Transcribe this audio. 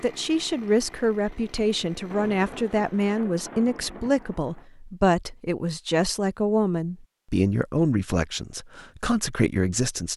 That she should risk her reputation to run after that man was inexplicable, but it was just like a woman. Be in your own reflections. Consecrate your existence